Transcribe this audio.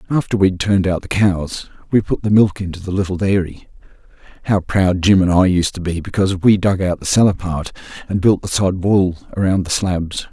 After we'd turned out the cows, we put the milk into the little dairy. How proud Jim and I used to be because we dug out the cellar part and built the sod wall around the slabs.